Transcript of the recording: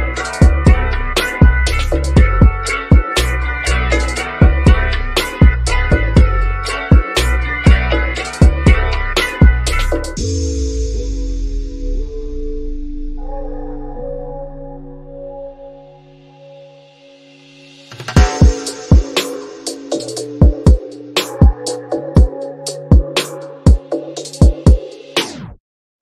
(no speech)